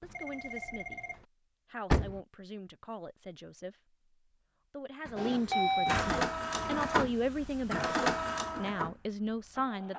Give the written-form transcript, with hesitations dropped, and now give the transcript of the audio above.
Let's go into the smithy. House I won't presume to call it, said Joseph, though it has a lean-to for the smith, and I'll tell you everything about it. Now is no sign that